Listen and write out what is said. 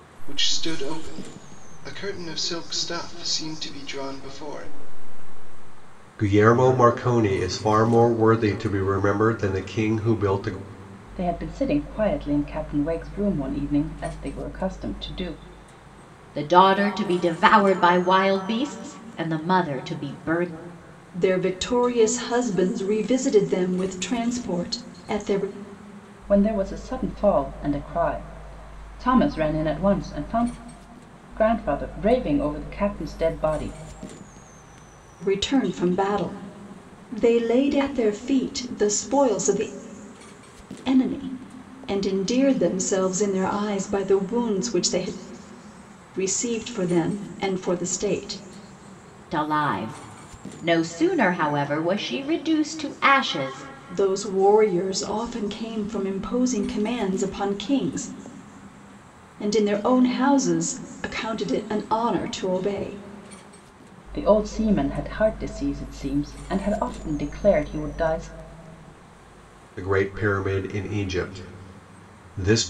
which stood open. A curtain of silk stuff seemed to be drawn before it. Guglielmo Marconi is far more worthy to be remembered than the king who built the... They had been sitting quietly in Captain Wegg's room one evening, as they were accustomed to do. The daughter to be devoured by wild beasts, and the mother to be burned. Their victorious husbands revisited them with transport at their... When there was a sudden fall and a cry, Thomas ran in at once and found grandfather raving over the captain's dead body. Returned from battle, they laid at their feet the spoils of the enemy, and endeared themselves in their eyes by the wounds which they had received for them and for the state. Alive. No sooner, however, was she reduced to ashes. Those warriors often came from imposing commands upon kings, and in their own houses accounted it an honor to obey. The old seaman had heart disease, it seems, and had often declared he would die. The Great Pyramid in Egypt. This